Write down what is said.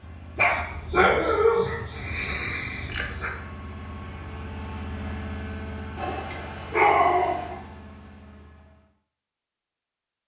(no speech)